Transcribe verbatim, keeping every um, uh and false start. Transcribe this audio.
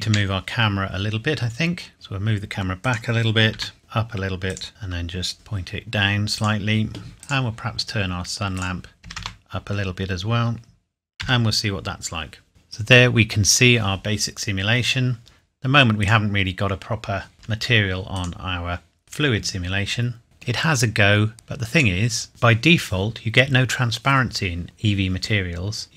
to move our camera a little bit, I think. So we'll move the camera back a little bit, up a little bit, and then just point it down slightly. And we'll perhaps turn our sun lamp up a little bit as well. And we'll see what that's like. So there we can see our basic simulation. At the moment we haven't really got a proper material on our fluid simulation. It has a go, but the thing is, by default, you get no transparency in E V materials.